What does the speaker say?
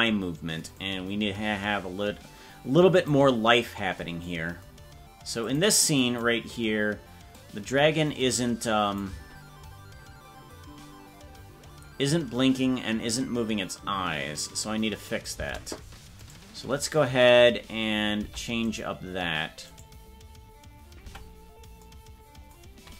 movement, and we need to have a little bit more life happening here. So in this scene right here, the dragon isn't blinking and isn't moving its eyes, so I need to fix that. So let's go ahead and change up that.